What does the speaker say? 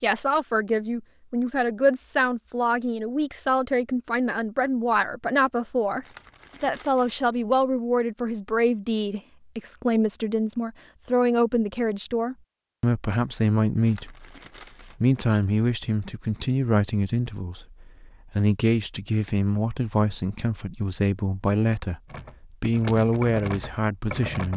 Yes, I'll forgive you when you've had a good sound flogging and a week's solitary confinement on bread and water, but not before." "That fellow shall be well rewarded for his brave deed," exclaimed Mr. Dinsmore, throwing open the carriage door. "Well, perhaps they might meet." Meantime he wished him to continue writing at intervals, and engaged to give him what advice and comfort he was able by letter, being well aware of his hard position